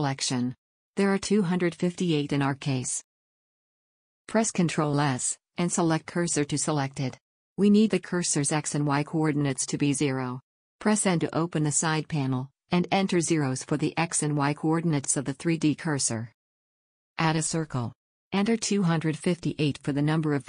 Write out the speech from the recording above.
Selection. There are 258 in our case. Press Ctrl S, and select cursor to selected. We need the cursor's X and Y coordinates to be 0. Press N to open the side panel, and enter zeros for the X and Y coordinates of the 3D cursor. Add a circle. Enter 258 for the number of